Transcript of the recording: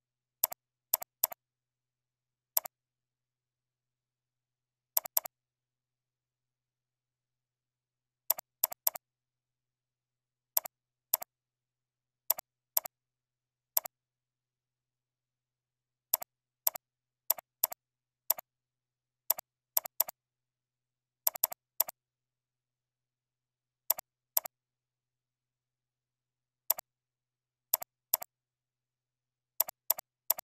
(no speech)